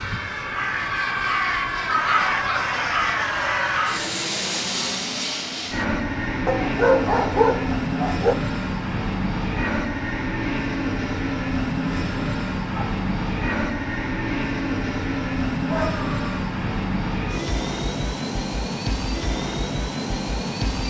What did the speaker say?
(no speech)